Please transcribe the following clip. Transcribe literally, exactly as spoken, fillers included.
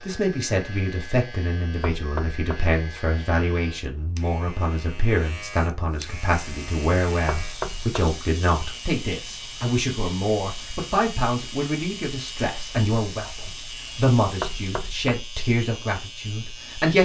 This may be said to be a defect in an individual if he depends for his valuation more upon his appearance than upon his capacity to wear well, which Oak did not. Take this. I wish it were more, but five pounds will relieve your distress, and you are welcome. The modest youth shed tears of gratitude, and yet